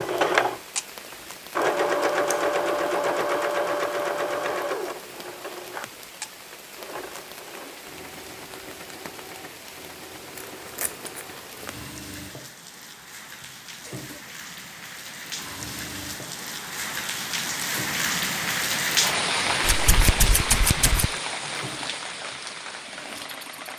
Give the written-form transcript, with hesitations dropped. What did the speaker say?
(no speech)